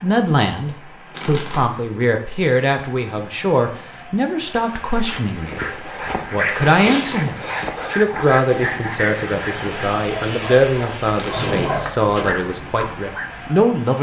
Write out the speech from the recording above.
Ned Land, who promptly reappeared after we hugged shore, never stopped questioning me. What could I answer him? She looked rather disconcerted at this reply, and observing her father's face, saw that it was quite real. No lover